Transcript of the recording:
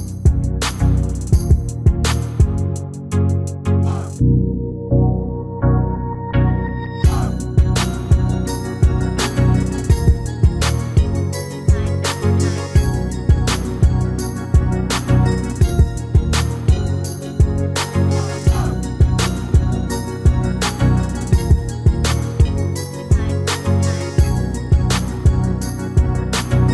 (no speech)